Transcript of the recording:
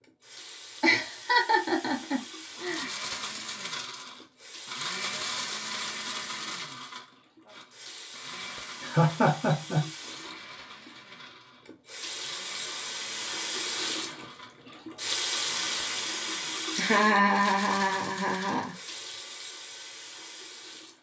(no speech)